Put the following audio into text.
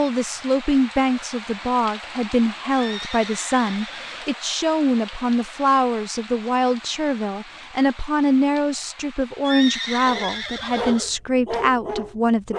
The sloping banks of the bog had been held by the sun. It shone upon the flowers of the wild chervil and upon a narrow strip of orange gravel that had been scraped out of one of the